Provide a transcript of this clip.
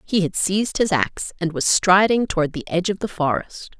He had seized his axe and was striding toward the edge of the forest.